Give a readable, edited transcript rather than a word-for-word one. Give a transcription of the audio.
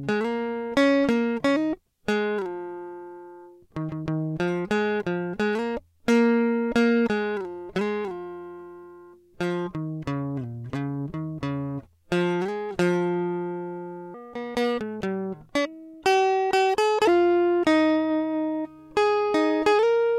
(no speech)